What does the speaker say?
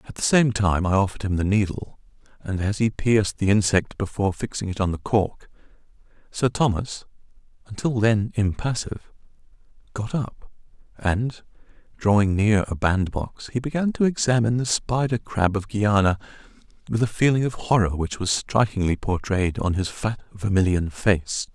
At the same time I offered him the needle, and as he pierced the insect before fixing it on the cork, Sir Thomas, until then impassive, got up, and, drawing near a bandbox, he began to examine the spider-crab of Guiana with a feeling of horror which was strikingly portrayed on his fat vermilion face.